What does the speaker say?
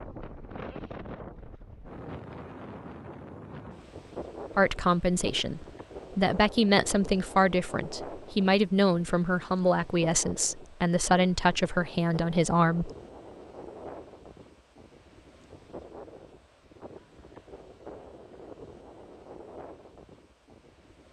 Art compensation. That Becky meant something far different. He might have known from her humble acquiescence and the sudden touch of her hand on his arm.